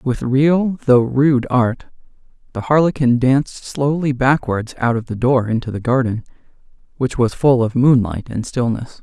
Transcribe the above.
With real, though rude art, the harlequin danced slowly backwards out of the door into the garden, which was full of moonlight and stillness.